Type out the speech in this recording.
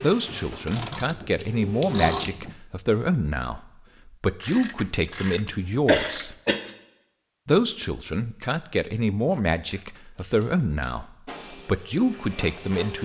Those children can't get any more magic of their own now, but you could take them into yours. Those children can't get any more magic of their own now, but you could take them into